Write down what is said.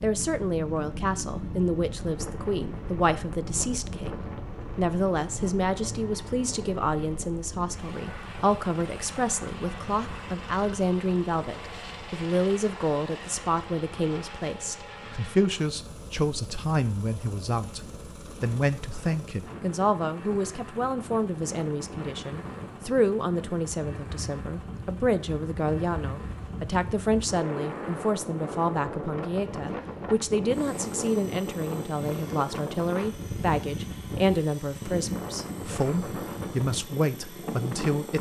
There is certainly a royal castle, in the which lives the queen, the wife of the deceased king. Nevertheless, His Majesty was pleased to give audience in this hostelry, all covered expressly with cloth of Alexandrine velvet, with lilies of gold at the spot where the king was placed. Confucius chose a time when he was out, then went to thank him. Gonzalvo, who was kept well informed of his enemy's condition, threw, on the 27th of December, a bridge over the Garigliano, attacked the French suddenly, and forced them to fall back upon Gaeta, which they did not succeed in entering until they had lost artillery, baggage, and a number of prisoners. Foam, you must wait until it